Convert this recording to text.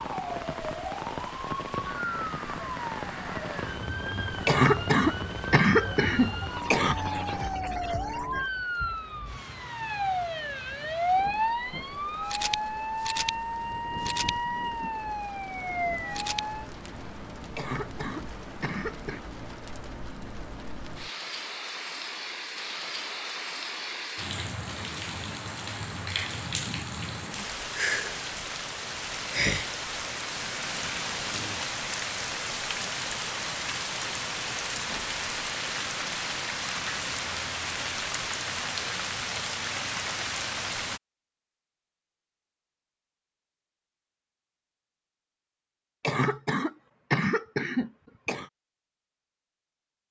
(no speech)